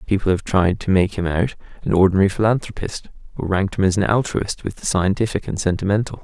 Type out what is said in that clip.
people have tried to make him out an ordinary philanthropist, or ranked him as an altruist with the scientific and sentimental.